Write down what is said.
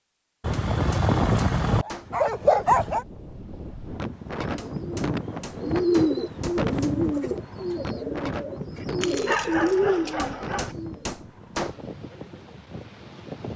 (no speech)